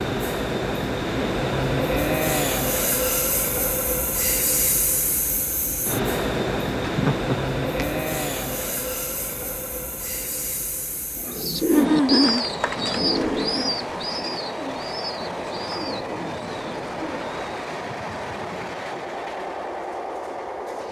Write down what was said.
(no speech)